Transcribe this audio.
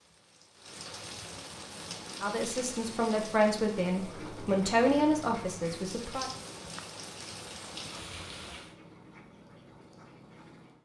Other assistants from their friends within, Montoni and his officers were surprised.